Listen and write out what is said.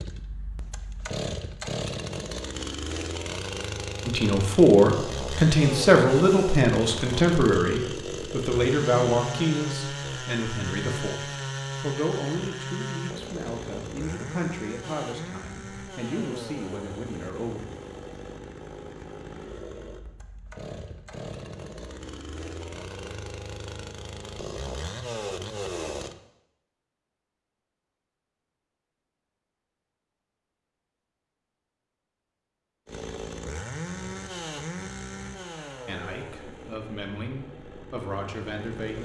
1804 contains several little panels contemporary with the later Valois kings and with Henry IV. We'll go only 2 weeks from Elba into the country at harvest time, and you will see when the women are old. Of Memling, of Roger van der Weyden,